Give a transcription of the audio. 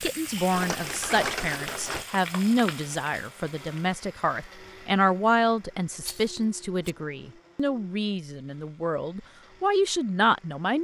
Kittens born of such parents have no desire for the domestic hearth and are wild and suspicious to a degree. No reason in the world why you should not know my